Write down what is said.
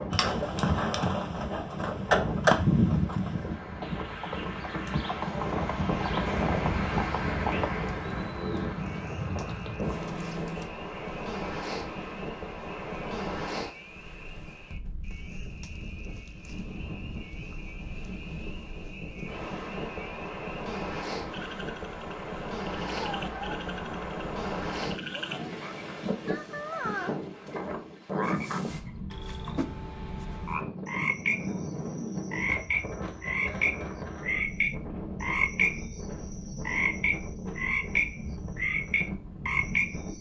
(no speech)